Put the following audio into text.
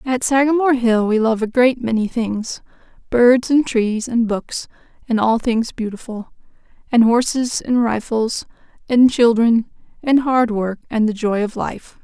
At Sagamore Hill we love a great many things, birds and trees and books, and all things beautiful, and horses and rifles, and children, and hard work, and the joy of life.